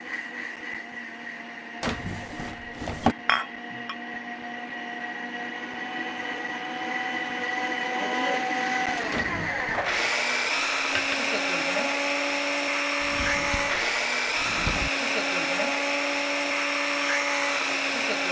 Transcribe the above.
(no speech)